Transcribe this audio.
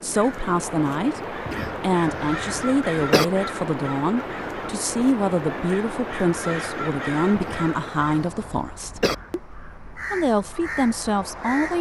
So passed the night, and anxiously they awaited for the dawn to see whether the beautiful princess would again become a hind of the forest. And they'll feed themselves all they